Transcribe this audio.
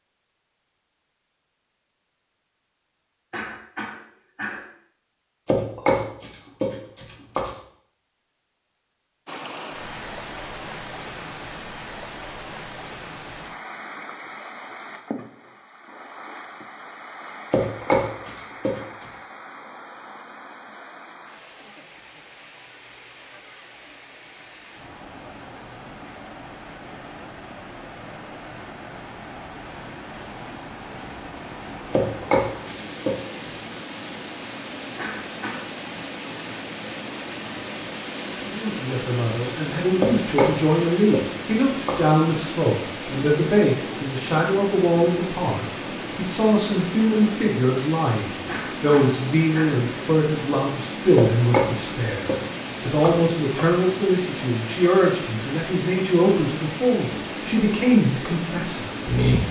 And he used to join the lead. He looked down the slope, and at the base, in the shadow of the wall in the park, he saw some human figures lying, those venal and furtive lumps filled him with despair. With almost maternal solicitude, she urged him to let his nature open to the full. She became his confessor.